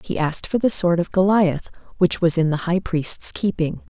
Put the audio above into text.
He asked for the sword of Goliath, which was in the high priest's keeping.